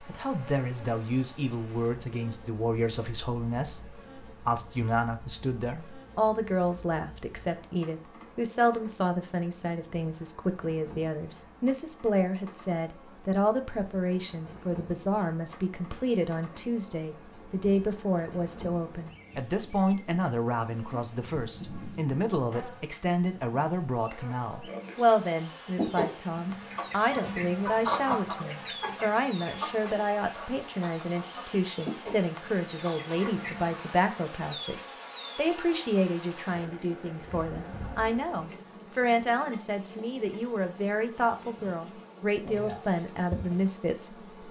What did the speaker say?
But how darest thou use evil words against the warriors of His Holiness? Asked Eunana, who stood there. All the girls laughed except Edith, who seldom saw the funny side of things as quickly as the others. Mrs. Blair had said that all the preparations for the bazaar must be completed on Tuesday, the day before it was to open. At this point, another ravine crossed the first. In the middle of it extended a rather broad canal. Well then, replied Tom, I don't believe that I shall return, for I am not sure that I ought to patronize an institution that encourages old ladies to buy tobacco pouches. They appreciated your trying to do things for them. I know, for Aunt Ellen said to me that you were a very thoughtful girl. Great deal of fun out of the misfits